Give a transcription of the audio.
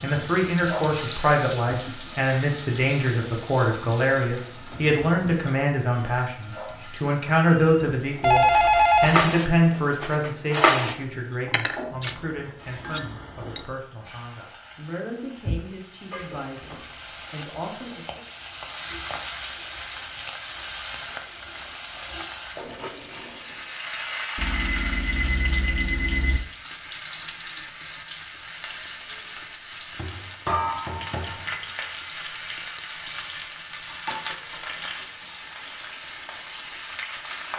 In the free intercourse of private life, and amidst the dangers of the court of Galerius, he had learned to command his own passions, to encounter those of his equals, and to depend for his present safety and future greatness on the prudence and firmness of his personal conduct. Merlin became his chief advisor, and often